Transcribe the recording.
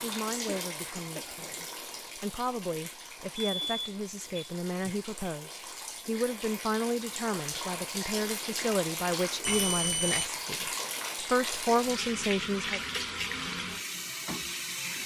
His mind wavered between the two, and probably, if he had effected his escape in the manner he proposed, he would have been finally determined by the comparative facility by which either might have been executed. First horrible sensations had